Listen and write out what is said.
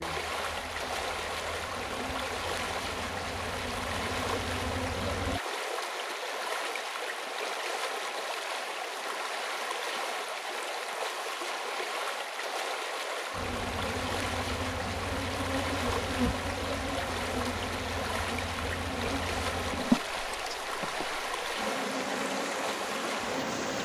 (no speech)